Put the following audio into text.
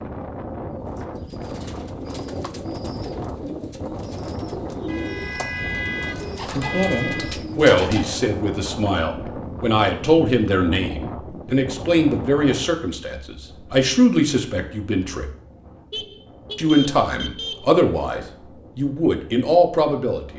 Get it? Well, he said with a smile, when I had told him their name and explained the various circumstances, I shrewdly suspect you've been tricked. You in time, otherwise, you would, in all probability,